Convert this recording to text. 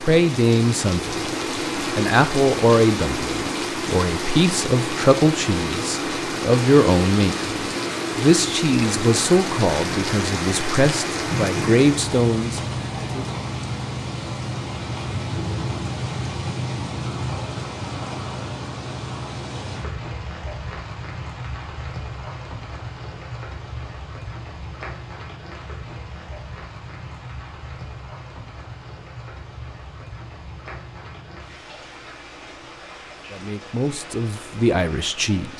Pray Dame something, an apple or a dumpling, or a piece of treacle cheese of your own making. This cheese was so called because it was pressed by gravestones. That make most of the Irish cheese.